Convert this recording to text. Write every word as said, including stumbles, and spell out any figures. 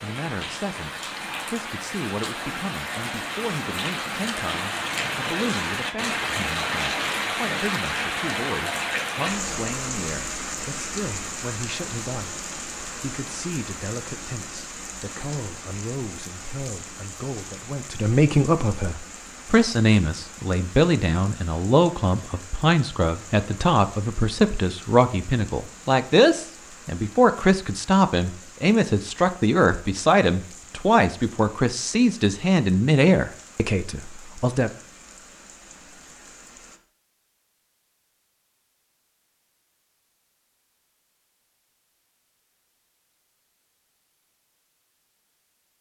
In a matter of seconds, Chris could see what it was becoming, and before he could wink ten times, a balloon with a basket hanging from it, quite big enough for two boys, hung swaying in the air. But still, when he shut his eyes, he could see the delicate tints, the coral and rose and pearl and gold that went to the making up of her. Chris and Amos lay belly down in a low clump of pine scrub at the top of a precipitous rocky pinnacle. Like this? And before Chris could stop him, Amos had struck the earth beside him twice before Chris seized his hand in midair. Indicator of that